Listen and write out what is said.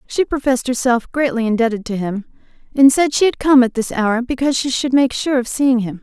She professed herself greatly indebted to him, and said she had come at this hour because she should make sure of seeing him.